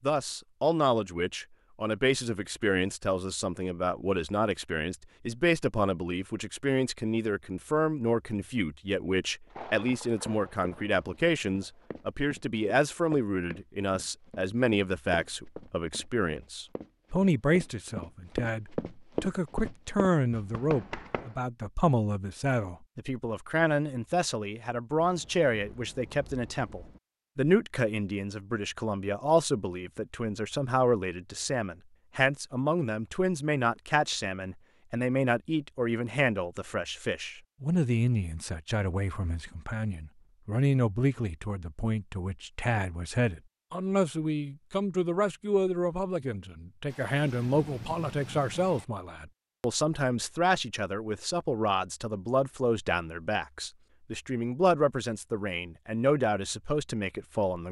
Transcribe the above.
Thus, all knowledge which, on a basis of experience, tells us something about what is not experienced, is based upon a belief which experience can neither confirm nor confute, yet which, at least in its more concrete applications, appears to be as firmly rooted in us as many of the facts of experience. Tony braced herself, and Tad took a quick turn of the rope about the pommel of his saddle. The people of Crannon in Thessaly had a bronze chariot which they kept in a temple. The Nootka Indians of British Columbia also believe that twins are somehow related to salmon. Hence, among them, twins may not catch salmon, and they may not eat or even handle the fresh fish. One of the Indians shied away from his companion, running obliquely toward the point to which Tad was headed. "Unless we come to the rescue of the Republicans and take a hand in local politics ourselves, my lad." Will sometimes thrash each other with supple rods till the blood flows down their backs. The streaming blood represents the rain, and no doubt is supposed to make it fall on the